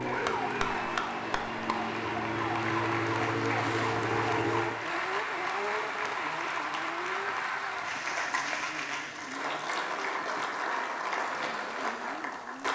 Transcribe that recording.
(no speech)